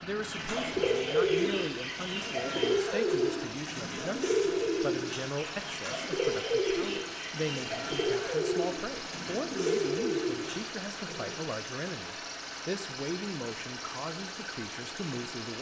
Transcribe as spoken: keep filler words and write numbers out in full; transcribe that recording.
There is supposedly not merely an unequal or mistaken distribution of production, but a general excess of productive power. They may be content with small prey, or there may be that the creature has to fight a larger enemy. This waving motion causes the creatures to move through the